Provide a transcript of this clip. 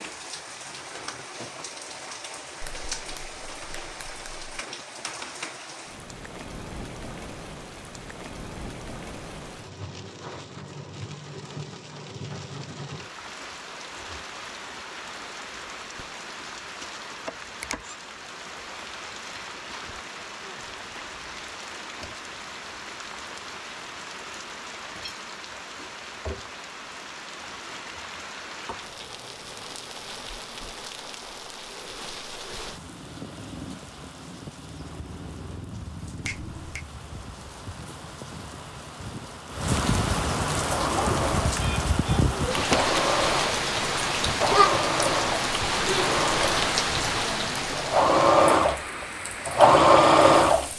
(no speech)